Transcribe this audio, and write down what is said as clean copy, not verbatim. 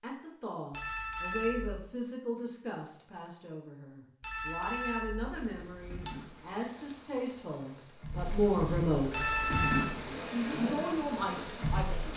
At the thought, a wave of physical disgust passed over her, blotting out another memory as distasteful but more remote. "You're all right," I whistled.